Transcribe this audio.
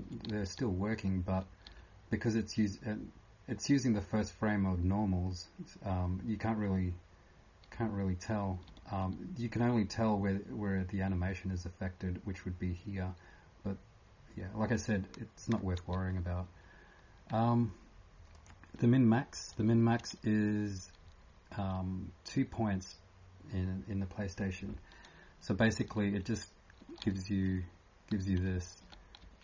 they're still working, but because it's using the first frame of normals, you can't really tell. You can only tell where the animation is affected, which would be here. But yeah, like I said, it's not worth worrying about. The min-max is 2 points in the PlayStation. So basically, it just gives you this.